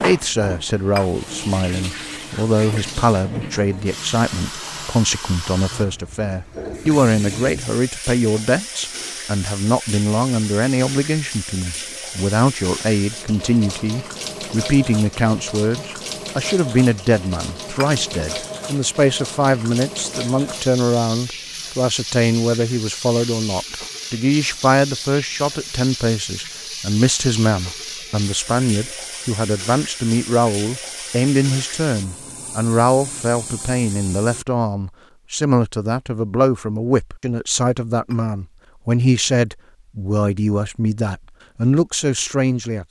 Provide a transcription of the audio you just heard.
"Faith, sir," said Raoul, smiling, although his pallor betrayed the excitement consequent on a first affair. "You are in a great hurry to pay your debts, and have not been long under any obligation to me. Without your aid," continued he, repeating the Count's words, "I should have been a dead man, thrice dead." In the space of 5 minutes the monk turned around to ascertain whether he was followed or not. De Guiche fired the first shot at 10 paces, and missed his man, and the Spaniard, who had advanced to meet Raoul, aimed in his turn, and Raoul felt a pain in the left arm, similar to that of a blow from a whip, at sight of that man, when he said, "Why do you ask me that?" and looked so strangely at